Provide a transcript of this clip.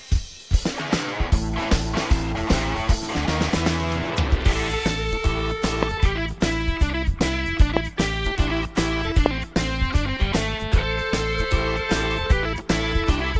(no speech)